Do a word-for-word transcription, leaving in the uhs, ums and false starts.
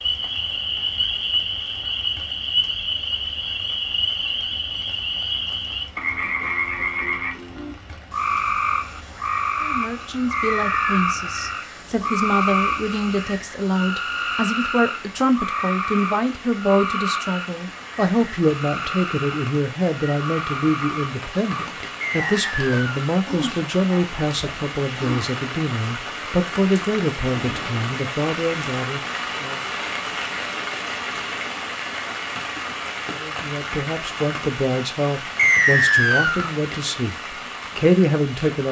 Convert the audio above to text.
Merchants be like princes, said his mother, reading the text aloud, as if it were a trumpet call to invite her boy to the struggle. I hope you had not taken it in your head that I meant to leave you independent. At this period, the Marquis would generally pass a couple of days at the deanery, but for the greater part of the time the father and daughter had perhaps drunk the bride's health once too often, went to sleep, Katie having taken